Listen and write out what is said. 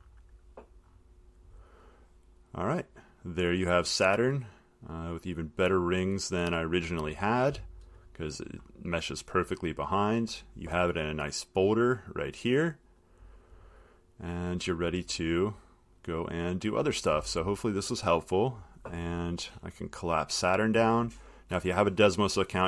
All right, there you have Saturn with even better rings than I originally had, because it meshes perfectly behind. You have it in a nice folder right here, and you're ready to go and do other stuff. So hopefully this was helpful, and I can collapse Saturn down. Now if you have a Desmos account,